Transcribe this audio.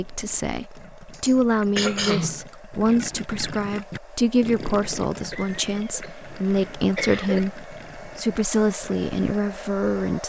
to say. Do allow me this once to prescribe. Do give your poor soul this one chance. And Lake answered him superciliously and irreverently.